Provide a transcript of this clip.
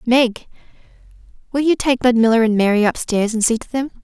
Meg, will you take Ludmilla and Mary upstairs and see to them?